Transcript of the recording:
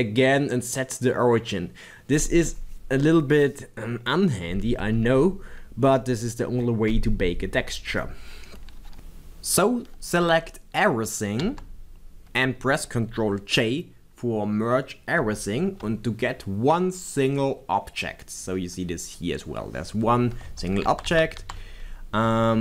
again and set the origin. This is a little bit unhandy, I know, but this is the only way to bake a texture. So select everything and press Ctrl J for merge everything and to get one single object. So you see this here as well. There's one single object.